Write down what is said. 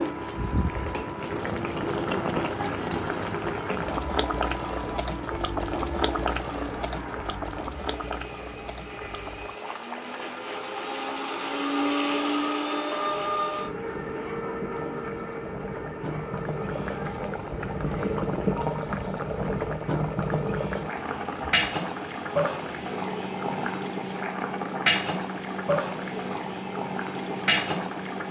(no speech)